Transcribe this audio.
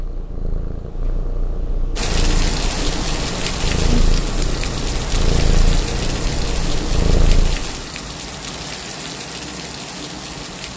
(no speech)